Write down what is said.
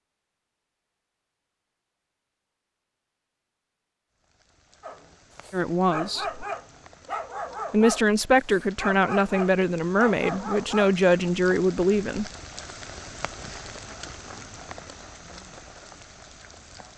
There it was. And Mr. Inspector could turn out nothing better than a mermaid, which no judge and jury would believe in.